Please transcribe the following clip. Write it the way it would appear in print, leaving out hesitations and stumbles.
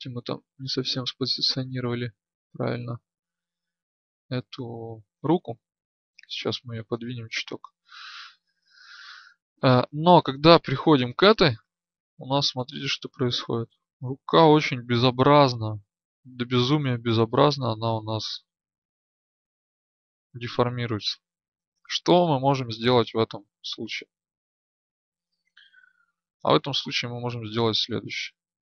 почему-то не совсем спозиционировали правильно эту руку. Сейчас мы ее подвинем чуток. Но когда приходим к этой, у нас, смотрите, что происходит. Рука очень безобразна. До безумия безобразна она у нас деформируется. Что мы можем сделать в этом случае? А в этом случае мы можем сделать следующее.